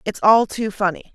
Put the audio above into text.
It's all too funny.